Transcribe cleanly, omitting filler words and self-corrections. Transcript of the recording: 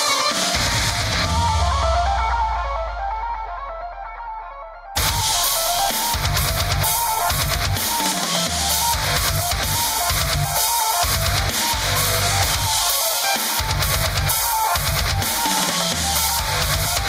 (no speech)